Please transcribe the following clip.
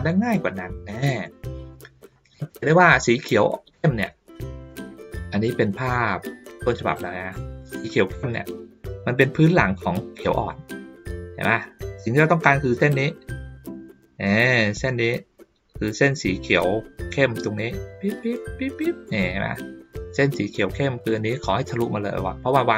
ได้ง่ายกว่านั้นเรียกว่าสีเขียวเข้มเนี่ยอันนี้เป็นภาพต้นฉบับแล้วนะสีเขียวเข้มเนี่ยมันเป็นพื้นหลังของเขียวอ่อนเห็นไหมสิ่งที่เราต้องการคือเส้นนี้เส้นนี้คือเส้นสีเขียวเข้มตรงนี้ปิ๊บเห็นไหมเส้นสีเขียวเข้มคืออันนี้ขอให้ทะลุมาเลยว่ะเพราะว่า